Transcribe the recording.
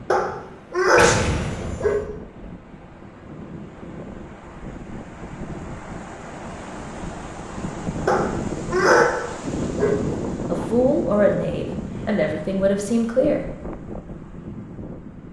A fool or a knave, and everything would have seemed clear.